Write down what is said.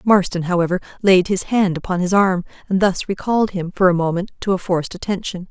Marston, however, laid his hand upon his arm, and thus recalled him for a moment to a forced attention.